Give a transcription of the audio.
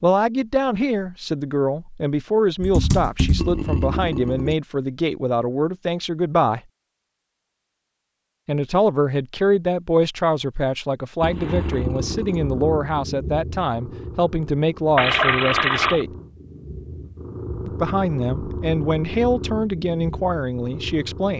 "Well, I get down here," said the girl, and before his mule stopped she slid from behind him and made for the gate without a word of thanks or good by. Anna Tulliver had carried that boy's trouser patch like a flag to victory and was sitting in the lower house at that time helping to make laws for the rest of the state. Behind them, and when Hale turned again inquiringly, she explained.